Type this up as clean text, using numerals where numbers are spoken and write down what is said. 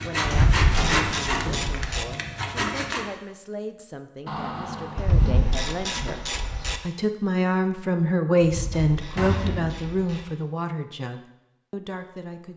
When I asked Lucy to get them for, she said she had mislaid something that Mr. Paraday had lent her. I took my arm from her waist and groped about the room for the water jug, so dark that I could